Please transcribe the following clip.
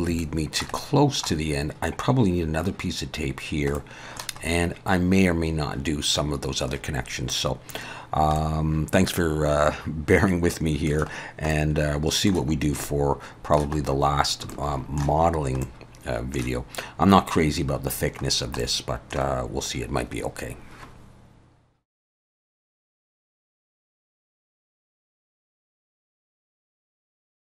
lead me to close to the end. I probably need another piece of tape here, and I may or may not do some of those other connections. So thanks for bearing with me here, and we'll see what we do for probably the last modeling video. I'm not crazy about the thickness of this, but we'll see. It might be okay.